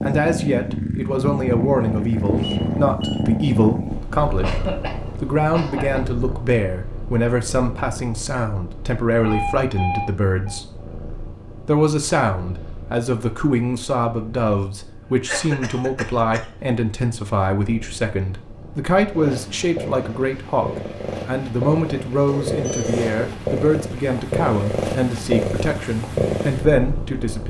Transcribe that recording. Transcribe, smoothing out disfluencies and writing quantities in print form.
And as yet, it was only a warning of evil, not the evil accomplished. The ground began to look bare whenever some passing sound temporarily frightened the birds. There was a sound, as of the cooing sob of doves, which seemed to multiply and intensify with each second. The kite was shaped like a great hawk, and the moment it rose into the air, the birds began to cower and to seek protection, and then to disappear.